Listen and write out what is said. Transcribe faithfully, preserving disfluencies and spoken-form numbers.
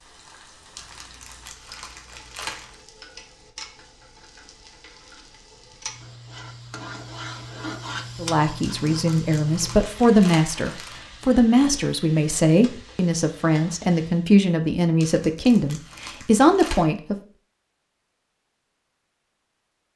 The lackeys, resumed Aramis, but for the master. For the masters, we may say, the happiness of France and the confusion of the enemies of the kingdom is on the point of